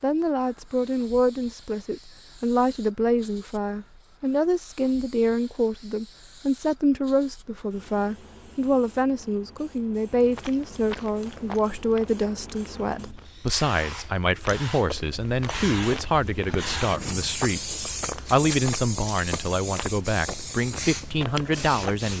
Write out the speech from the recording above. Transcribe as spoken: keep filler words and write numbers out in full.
Then the lads brought in wood, and split it, and lighted a blazing fire; and others skinned the deer and quartered them, and set them to roast before the fire; and while the venison was cooking, they bathed in the snow torrent, and washed away the dust and sweat. Besides, I might frighten horses, and then, too, it's hard to get a good start from the street. I'll leave it in some barn until I want to go back. Bring fifteen hundred dollars anyway.